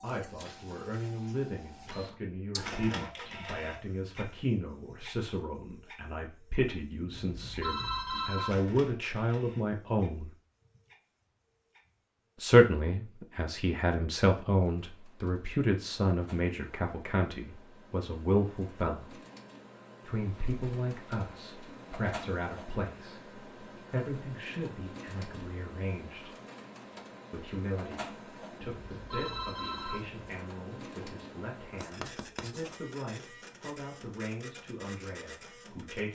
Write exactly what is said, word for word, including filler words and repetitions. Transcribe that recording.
I thought you were earning a living in Tuscany or Piedmont by acting as Facchino or Cicerone, and I pitied you sincerely, as I would a child of my own." Certainly, as he had himself owned, the reputed son of Major Cavalcanti was a willful fellow. "Between people like us, threats are out of place. Everything should be amicably arranged." With humility, he took the bit of the impatient animal with his left hand, and with the right held out the reins to Andrea, who, taking